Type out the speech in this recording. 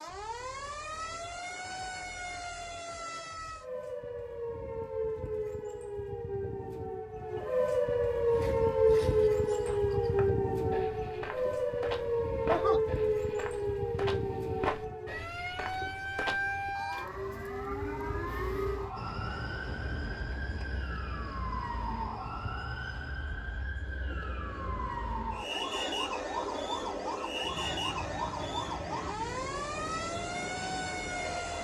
(no speech)